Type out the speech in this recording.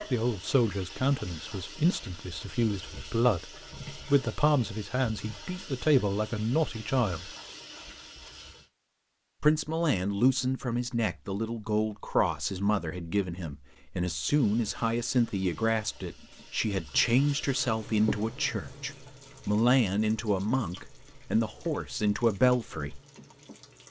The old soldier's countenance was instantly suffused with blood. With the palms of his hands he beat the table like a naughty child. Prince Milan loosened from his neck the little gold cross his mother had given him, and as soon as Hyacinthia grasped it, she had changed herself into a church, Milan into a monk, and the horse into a belfry.